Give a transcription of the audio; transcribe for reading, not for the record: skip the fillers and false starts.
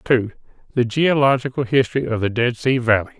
2. The geological history of the Dead Sea Valley.